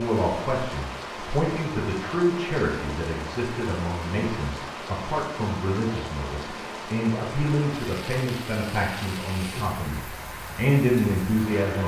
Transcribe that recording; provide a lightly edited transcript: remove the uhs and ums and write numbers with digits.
without question, pointing to the true charity that existed among nations apart from religious motives, and appealing to the famous benefactions on the continent, and in the enthusiasm